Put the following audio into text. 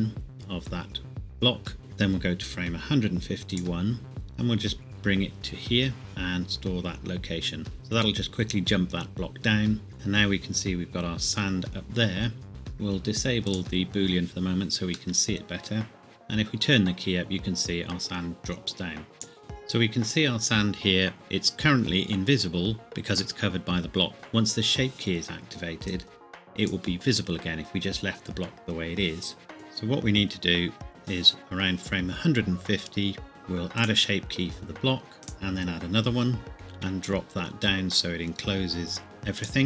of that block. Then we'll go to frame 151 and we'll just bring it to here and store that location. So that'll just quickly jump that block down. And now we can see we've got our sand up there. We'll disable the Boolean for the moment so we can see it better. And if we turn the key up, you can see our sand drops down. So we can see our sand here. It's currently invisible because it's covered by the block. Once the shape key is activated, it will be visible again if we just left the block the way it is. So what we need to do is around frame 150, we'll add a shape key for the block and then add another one and drop that down so it encloses everything.